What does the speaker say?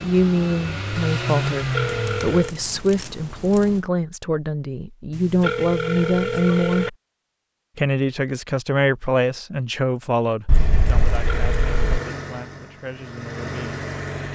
"You mean " Mary faltered, but with a swift, imploring glance toward Dundee, "you don't love Nita any more?" Kennedy took his customary place, and Joe followed, not without casting a coveted glance at the treasures in the ravine.